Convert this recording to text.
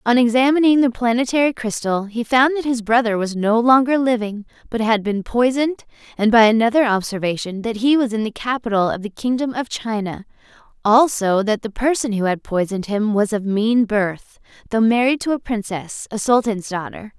On examining the planetary crystal, he found that his brother was no longer living, but had been poisoned, and by another observation that he was in the capital of the Kingdom of China. Also that the person who had poisoned him was of mean birth, though married to a princess, a sultan's daughter.